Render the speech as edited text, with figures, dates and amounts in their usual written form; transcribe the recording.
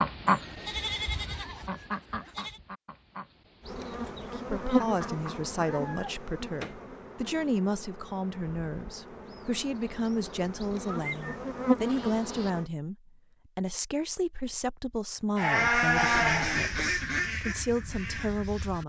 Skipper paused in his recital, much perturbed. The journey must have calmed her nerves, for she had become as gentle as a lamb. Then he glanced around him, and a scarcely perceptible smile played upon his lips, concealed some terrible drama.